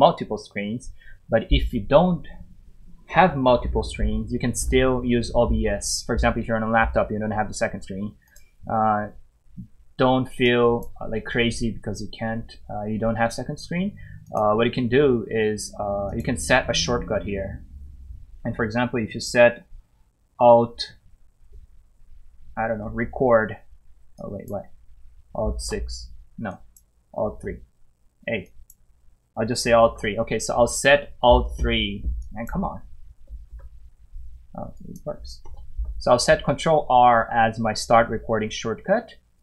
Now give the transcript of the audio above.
multiple screens. But if you don't have multiple screens, you can still use OBS. For example, if you're on a laptop, you don't have the second screen. Don't feel like crazy because you don't have second screen. What you can do is you can set a shortcut here. And for example, if you set Alt, I don't know, record. Oh wait, what? Alt 6. No, Alt 3. Hey, I'll just say Alt 3. Okay, so I'll set Alt 3. And come on. Oh, it works. So I'll set Control R as my start recording shortcut.